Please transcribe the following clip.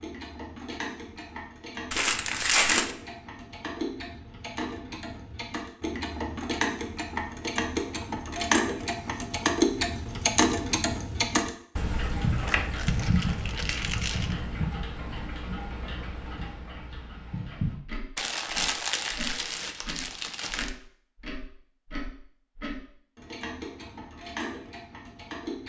(no speech)